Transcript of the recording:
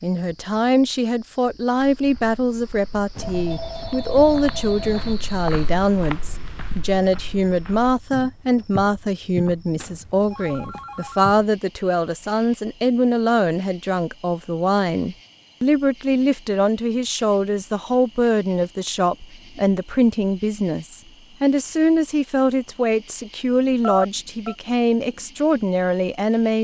In her time, she had fought lively battles of repartee with all the children from Charlie downwards. Janet humoured Martha, and Martha humoured Mrs Orgreave. The father, the two elder sons, and Edwin alone had drunk of the wine, deliberately lifted onto his shoulders the whole burden of the shop and the printing business, and as soon as he felt its weight securely lodged he became extraordinarily animated